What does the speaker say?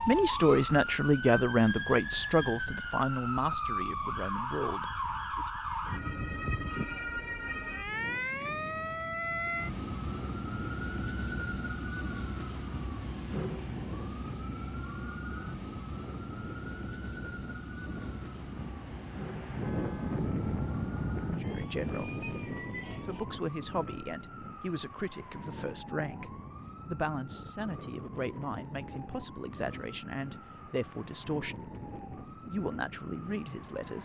Many stories naturally gather around the great struggle for the final mastery of the Roman world. In general, for books were his hobby, and he was a critic of the first rank. The balanced sanity of a great mind makes impossible exaggeration and, therefore, distortion. You will naturally read his letters,